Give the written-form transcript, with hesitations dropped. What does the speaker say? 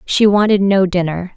She wanted no dinner.